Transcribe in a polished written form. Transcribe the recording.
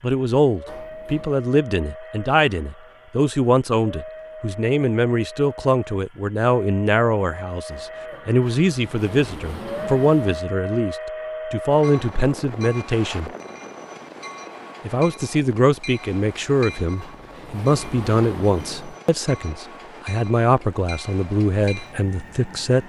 But it was old. People had lived in it and died in it. Those who once owned it, whose name and memory still clung to it, were now in narrower houses, and it was easy for the visitor, for one visitor at least, to fall into pensive meditation. If I was to see the grosbeak and make sure of him, it must be done at once. 5 seconds. I had my opera glass on the blue head and the thick-set,